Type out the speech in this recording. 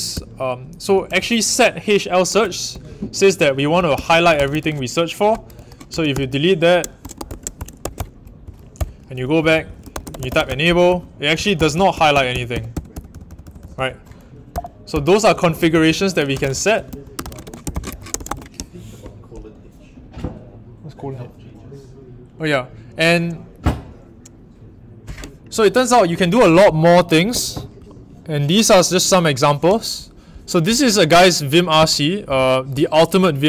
So actually set HL search says that we want to highlight everything we search for. So if you delete that and you go back, you type enable, it actually does not highlight anything, right? So those are configurations that we can set. What's colon H? Oh yeah, and so it turns out you can do a lot more things, and these are just some examples. So this is a guy's Vim RC, the ultimate Vim